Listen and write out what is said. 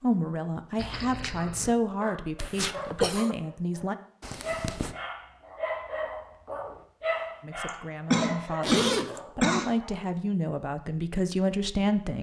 Oh, Marilla, I have tried so hard to be patient, but when Anthony's mix up grandma and father, but I would like to have you know about them because you understand things.